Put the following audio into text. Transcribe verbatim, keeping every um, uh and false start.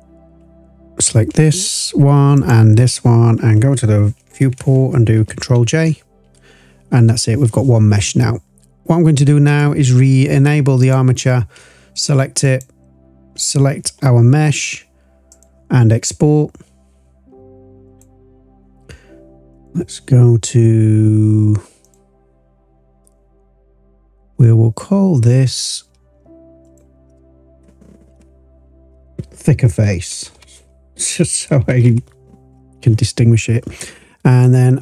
select this one and this one and go to the viewport and do Control J. And that's it. We've got one mesh now. What I'm going to do now is re-enable the armature, select it, select our mesh and export. Let's go to, we will call this thicker face, just so I can distinguish it. And then